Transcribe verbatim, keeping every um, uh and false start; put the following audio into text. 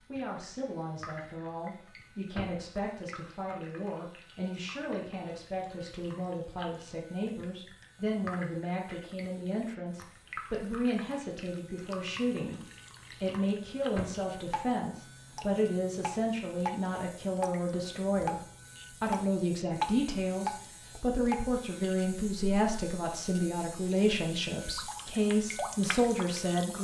We are civilized after all. You can't expect us to fight a war, and you surely can't expect us to ignore the plight of sick neighbors. Then one of the Magda came in the entrance, but Brian hesitated before shooting. It may kill in self-defense, but it is essentially not a killer or destroyer. I don't know the exact details, but the reports are very enthusiastic about symbiotic relationships. Case, the soldier said,